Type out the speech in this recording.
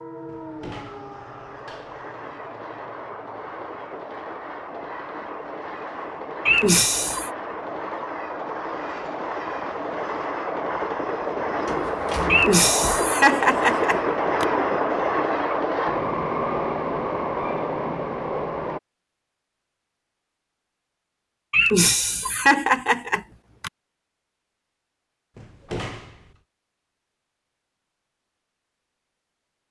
(no speech)